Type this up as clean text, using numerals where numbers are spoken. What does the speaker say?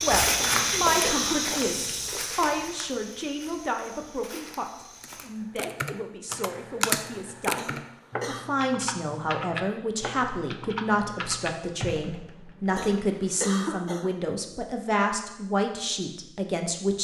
Well, my comfort is, I am sure Jane will die of a broken heart, and then he will be sorry for what he has done. A fine snow, however, which happily could not obstruct the train. Nothing could be seen from the windows but a vast white sheet against which